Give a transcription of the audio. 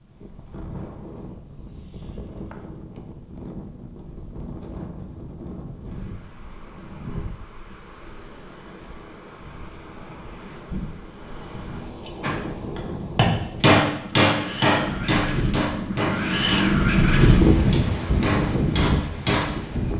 (no speech)